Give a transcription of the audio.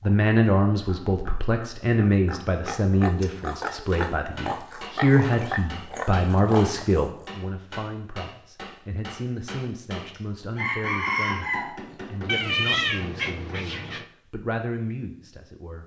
The man-at-arms was both perplexed and amazed by the semi-indifference displayed by the youth. Here had he, by marvellous skill, won a fine prize, and had seen the same snatched most unfairly from him, and yet was not furiously enraged, but rather amused, as it were.